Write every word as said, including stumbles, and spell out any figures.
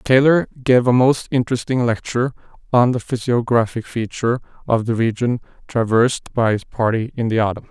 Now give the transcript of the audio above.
Taylor gave a most interesting lecture on the physiographic feature of the region traversed by his party in the autumn.